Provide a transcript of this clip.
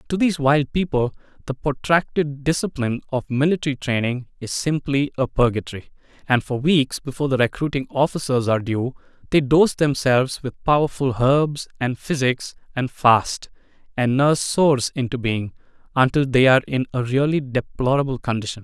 To these wild people, the protracted discipline of military training is simply a purgatory. And for weeks before the recruiting officers are due, they dose themselves with powerful herbs and physics and fast and nurse sores into being until they are in a really deplorable condition.